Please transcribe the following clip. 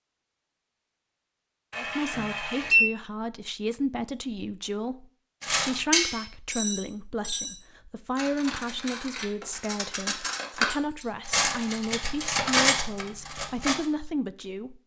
I myself hate her hard if she isn't better to you, Jewel. She shrank back, trembling, blushing. The fire and passion of his words scared her. I cannot rest. I know no peace, no repose. I think of nothing but you.